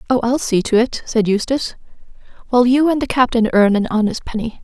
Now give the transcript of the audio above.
"Oh, I'll see to it," said Eustace, "while you and the captain earn an honest penny."